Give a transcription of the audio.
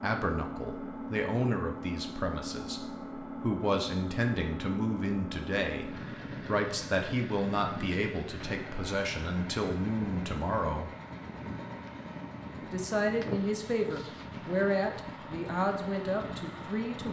Abernuckle, the owner of these premises, who was intending to move in today, writes that he will not be able to take possession until noon tomorrow. Decided in his favor, whereat the odds went up to 3 to